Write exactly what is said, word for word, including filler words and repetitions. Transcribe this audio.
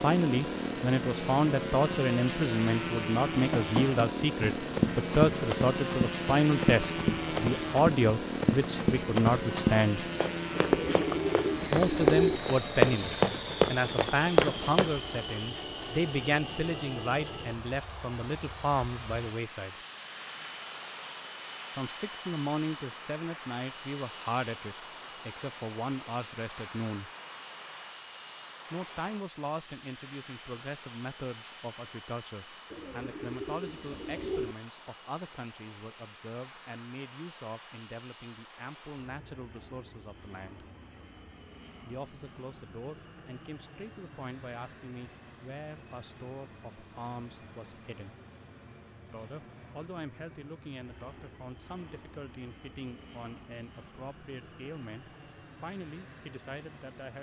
Finally, when it was found that torture and imprisonment would not make us yield our secret, the Turks resorted to the final test, the ordeal which we could not withstand. Most of them were penniless, and as the pangs of hunger set in, they began pillaging right and left from the little farms by the wayside. From six in the morning till seven at night, we were hard at it, except for one hour's rest at noon. No time was lost in introducing progressive methods of agriculture, and the climatological experiments of other countries were observed and made use of in developing the ample natural resources of the land. The officer closed the door and came straight to the point by asking me where our store of arms was hidden. Brother, although I am healthy looking and the doctor found some difficulty in hitting on an appropriate ailment, finally he decided that I had